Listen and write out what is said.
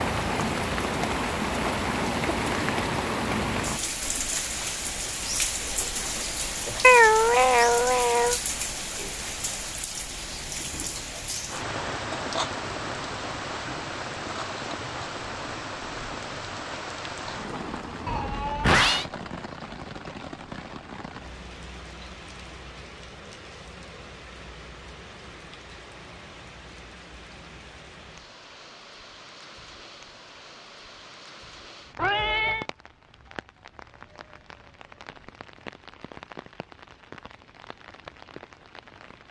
(no speech)